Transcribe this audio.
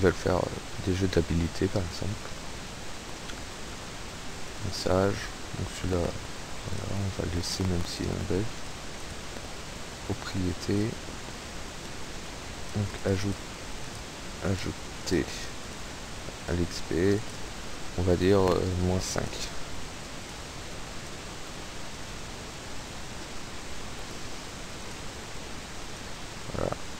Ils veulent faire des jeux d'habilité par exemple. Message. Donc celui-là, voilà, on va le laisser même s'il est en bug. Propriété. Donc ajouter à l'XP. On va dire -5. Voilà.